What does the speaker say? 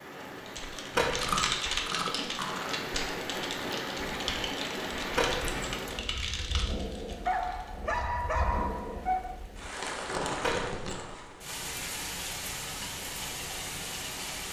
(no speech)